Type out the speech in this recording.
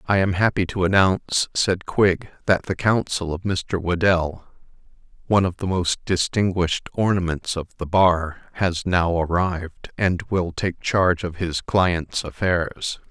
"I am happy to announce," said Quigg, "that the counsel of Mr. Waddell, one of the most distinguished ornaments of the bar, has now arrived, and will take charge of his client's affairs."